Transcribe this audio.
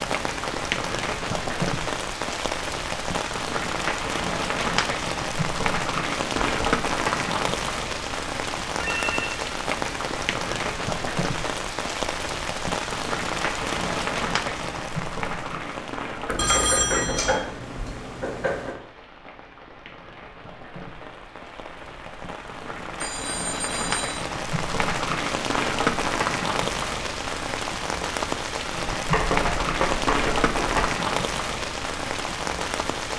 (no speech)